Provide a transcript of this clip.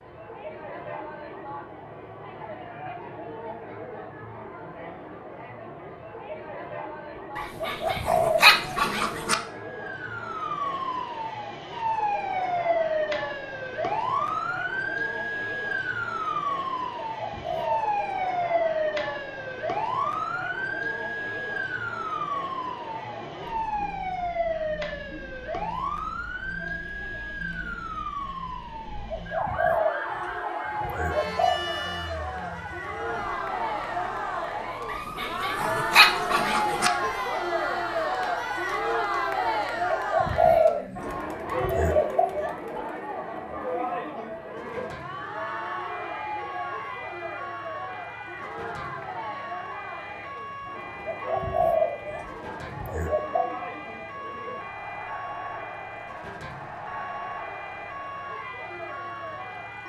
(no speech)